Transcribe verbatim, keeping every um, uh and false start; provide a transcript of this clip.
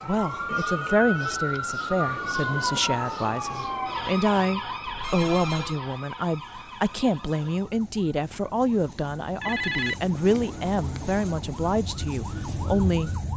"Well, it's a very mysterious affair," said Missus Shadd, rising, "and I—oh, well, my dear woman, I—I can't blame you. Indeed, after all you have done, I ought to be, and really am, very much obliged to you. Only